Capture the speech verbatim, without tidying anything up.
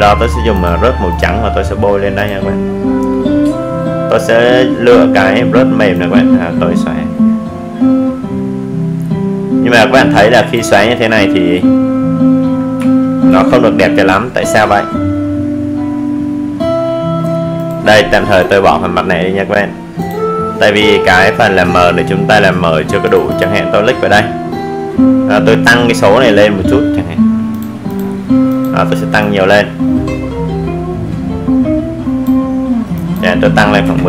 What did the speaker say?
Đó, tôi sẽ dùng rớt màu trắng và tôi sẽ bôi lên đây nha các bạn. Tôi sẽ lựa cái rớt mềm này các bạn, à, tôi xóa. Nhưng mà các bạn thấy là khi xóa như thế này thì nó không được đẹp cho lắm. Tại sao vậy? Đây, tạm thời tôi bỏ phần mặt này đi nha các bạn. Tại vì cái phần làm mờ để chúng ta làm mờ chưa có đủ. Chẳng hạn tôi click vào đây, à, tôi tăng cái số này lên một chút chẳng hạn. À, tôi sẽ tăng nhiều lên. Để tôi tăng lên khoảng